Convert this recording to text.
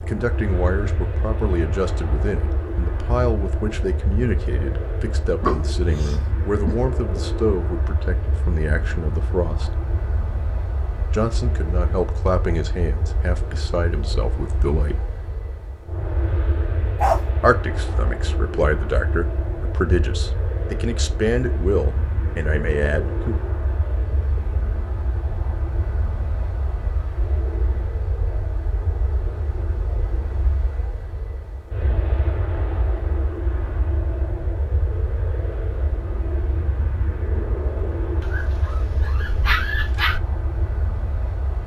Conducting wires were properly adjusted within, and the pile with which they communicated fixed up in the sitting room, where the warmth of the stove would protect it from the action of the frost. Johnson could not help clapping his hands, half beside himself with delight. "Arctic stomachs," replied the doctor, "are prodigious. They can expand at will, and I may add,